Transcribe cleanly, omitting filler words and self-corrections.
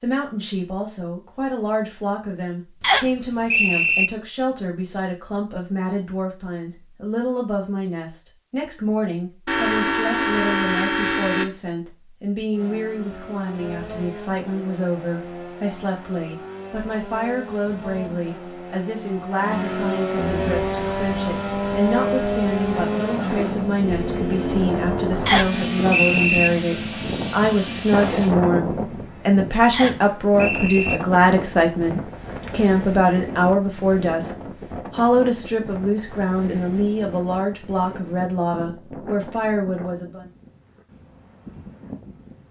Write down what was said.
The mountain sheep also, quite a large flock of them, came to my camp and took shelter beside a clump of matted dwarf pines, a little above my nest. Next morning, having slept little the night before the ascent, and being weary with climbing after the excitement was over, I slept late, but my fire glowed bravely, as if in glad defiance of the drift to quench it, and notwithstanding what little trace of my nest could be seen after the snow had leveled and buried it, I was snug and warm, and the passionate uproar produced a glad excitement. Camp, about an hour before dusk, hollowed a strip of loose ground in the lee of a large block of red lava, where firewood was abundant.